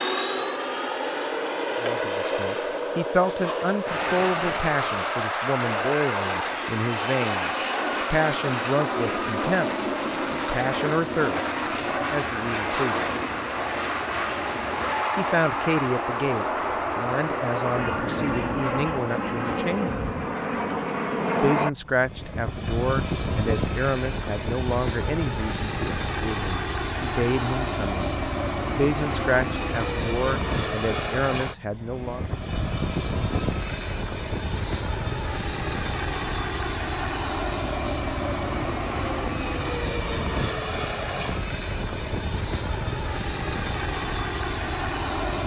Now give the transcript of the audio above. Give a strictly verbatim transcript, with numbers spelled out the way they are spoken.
Walter spoke. He felt an uncontrollable passion for this woman boiling in his veins, passion drunk with contempt, passion or thirst, as the reader pleases. He found Katy at the gate, and, as on the preceding evening, went up to her chamber. Bazin scratched at the door, and as Aramis had no longer any reason to exclude him, he bade him come in. Bazin scratched at the door, and as Aramis had no longer